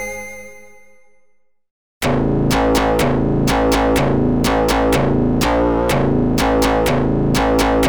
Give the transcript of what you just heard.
(no speech)